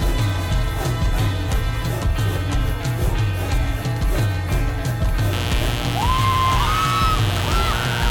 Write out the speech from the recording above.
(no speech)